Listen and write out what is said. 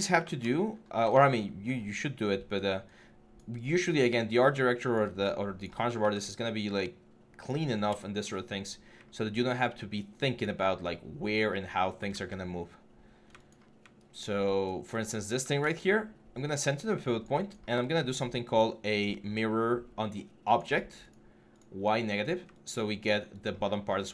have to do, or I mean, you should do it, but usually again the art director or the concept artist is gonna be like clean enough in this sort of things so that you don't have to be thinking about like where and how things are gonna move. So for instance, this thing right here, I'm gonna send to the pivot point, and I'm gonna do something called a mirror on the object y negative, so we get the bottom part as